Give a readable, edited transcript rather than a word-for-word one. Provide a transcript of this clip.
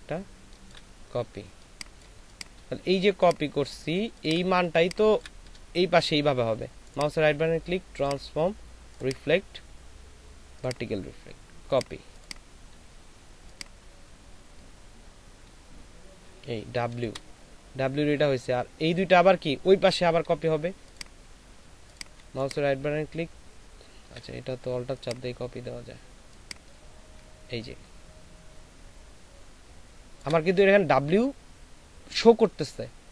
একটা কপি, তাহলে এই যে কপি করছি এই মানটাই তো এই পাশে এইভাবে হবে, মাউসের রাইট বাটনে click, transform, reflect, vertical reflect, copy, এই ডাব্লিউ এটা হয়েছে। আর এই দুইটা আবার কি ওই পাশে আবার কপি হবে, মাউসের রাইট বাটনে ক্লিক, আচ্ছা এটা তো অল্টার চাপ দিয়ে কপি দেওয়া যায়, এই যে আমার কিন্তু এখানে ডাব্লিউ শো করতেছে,